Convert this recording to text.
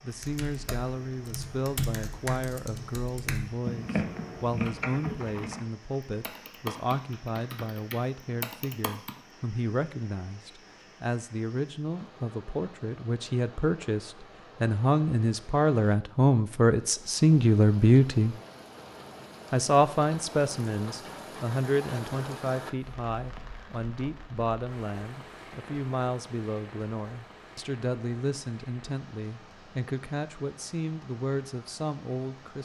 The singer's gallery was filled by a choir of girls and boys, while his own place in the pulpit was occupied by a white-haired figure, whom he recognized as the original of a portrait which he had purchased and hung in his parlor at home for its singular beauty. I saw fine specimens 125 feet high on deep bottom land a few miles below Glenora. Mr. Dudley listened intently and could catch what seemed the words of some old Christian